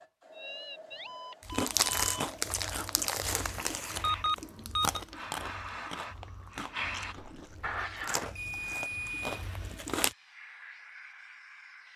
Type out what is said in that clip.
(no speech)